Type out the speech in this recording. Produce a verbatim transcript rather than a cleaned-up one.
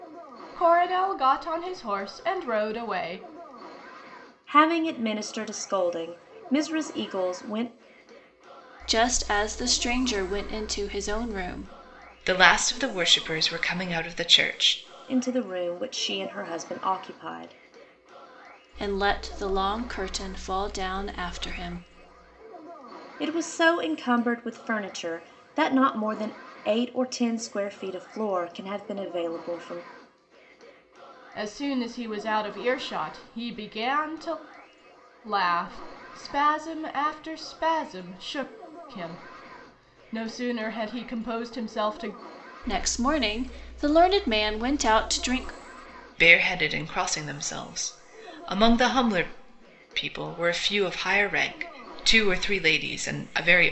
Coronel got on his horse and rode away. Having administered a scolding, Missus Eagles went just as the stranger went into his own room. The last of the worshippers were coming out of the church, into the room which she and her husband occupied, and let the long curtain fall down after him. It was so encumbered with furniture that not more than eight or ten square feet of floor can have been available from. As soon as he was out of earshot, he began to laugh. Spasm after spasm shook him. No sooner had he composed himself to... Next morning, the learned man went out to drink, bareheaded and crossing themselves. Among the humbler people were a few of higher rank, two or three ladies, and a very